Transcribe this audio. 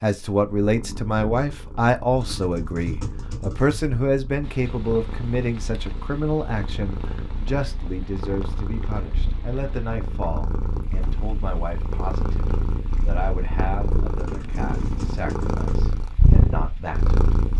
As to what relates to my wife, I also agree. A person who has been capable of committing such a criminal action justly deserves to be punished. I let the knife fall and told my wife positively that I would have another cat sacrifice, and not that.